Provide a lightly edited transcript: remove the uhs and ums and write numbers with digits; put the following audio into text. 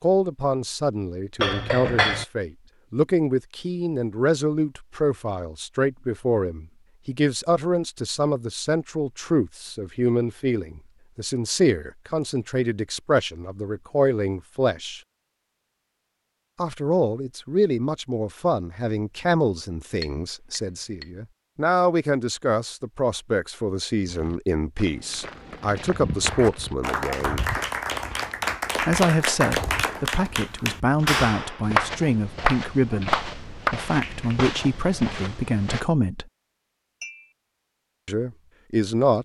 called upon suddenly to encounter his fate. Looking with keen and resolute profile straight before him, he gives utterance to some of the central truths of human feeling, the sincere, concentrated expression of the recoiling flesh. "After all, it's really much more fun having camels and things," said Celia. "Now we can discuss the prospects for the season in peace." I took up the sportsman again. As I have said, the packet was bound about by a string of pink ribbon, a fact on which he presently began to comment. "Is not